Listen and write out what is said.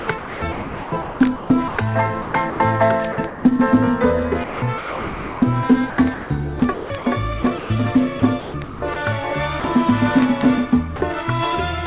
(no speech)